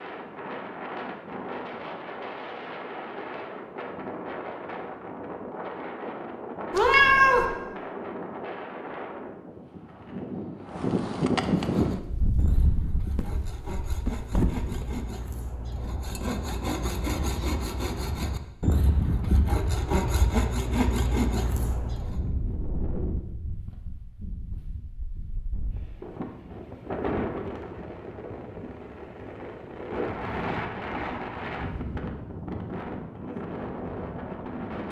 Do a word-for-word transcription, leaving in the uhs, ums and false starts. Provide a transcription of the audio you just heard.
(no speech)